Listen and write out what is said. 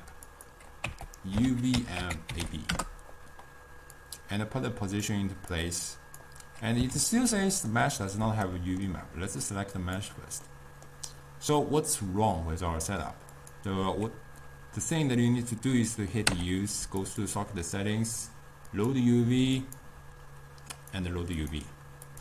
UVMAP, and I put the position into place. And it still says the mesh does not have a UV map. Let's just select the mesh first. So what's wrong with our setup? The thing that you need to do is to hit use, go to socket settings, load UV, and load UV.